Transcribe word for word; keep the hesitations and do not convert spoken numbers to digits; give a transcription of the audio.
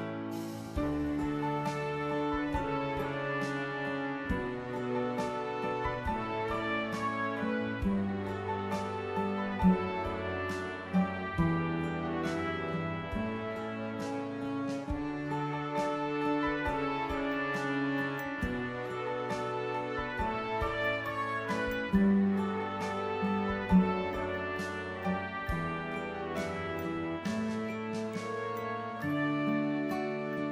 (no speech)